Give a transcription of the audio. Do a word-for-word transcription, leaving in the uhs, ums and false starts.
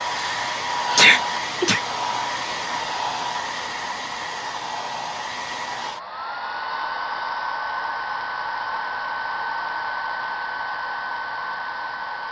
(no speech)